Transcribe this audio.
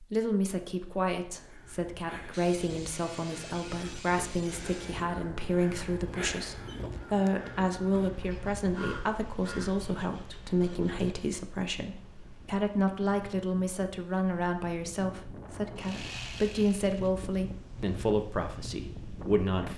"Little Missa, keep quiet," said Kadok, raising himself on his elbow, grasping his stick he had and peering through the bushes. Though, as will appear presently, other causes also helped to make him hate his oppression. "Kadok not like Little Missa to run around by yourself," said Kadok, but Jean said willfully, "And full of prophecy, would not